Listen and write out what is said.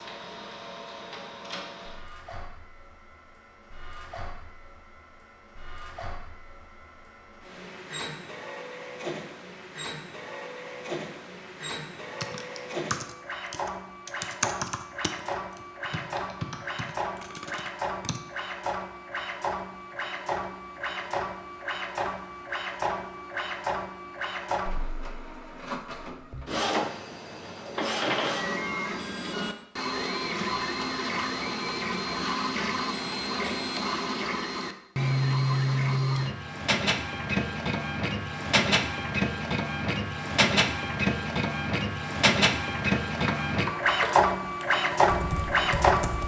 (no speech)